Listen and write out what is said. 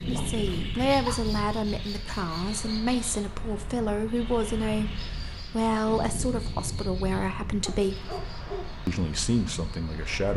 You see, there was a lad I met in the cars, and Mason, a poor fellow who was in a sort of hospital where I happened to be. Usually seeing something like a shadow